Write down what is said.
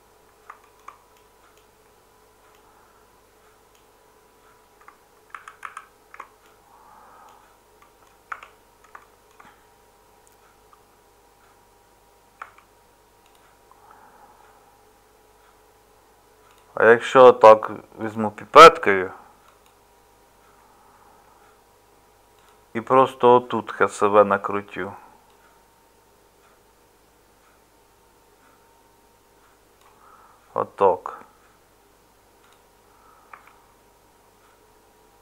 А якщо так візьму піпеткою і просто отут себе накрутю. Отак.